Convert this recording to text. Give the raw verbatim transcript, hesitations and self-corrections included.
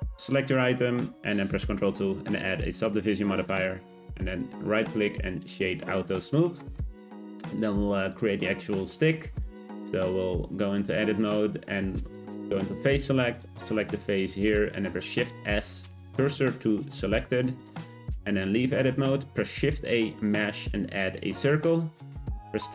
select your item and then press Control two and then add a subdivision modifier, and then right click and shade auto smooth. And then we'll uh, create the actual stick. So we'll go into edit mode and go into face select, select the face here, and then press Shift S, cursor to selected, and then leave edit mode, press Shift A, mesh, and add a circle.